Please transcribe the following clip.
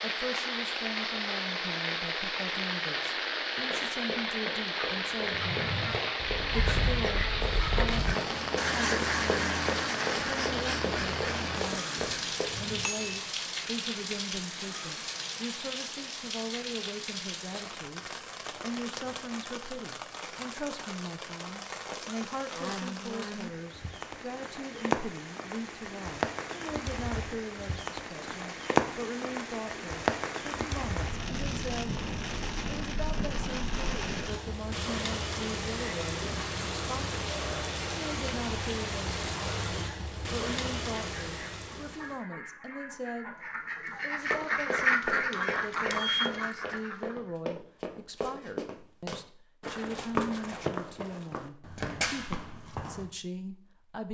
At first she was frantic and melancholy, but took alternatives. Then she sank into a deep and sober reverie. But still, however, as it appeared, her interrupted by strange riding, and of late these have again been frequent. Your services have already awakened her gratitude, and your sufferings her pity. And trust me, my friend, in a heart so sinful as hers, gratitude and pity lead to love. Emily did not appear to notice this question, but remained thoughtful for a few moments, and then said, "It was about that same period that the Marchioness de Villeroi was responsible." Emily did not appear to notice this question, but remained thoughtful for a few moments, and then said, "It was about that same period that the Marchioness de Villeroi expired." She returned the miniature to Emily. "Keep it," said she. "I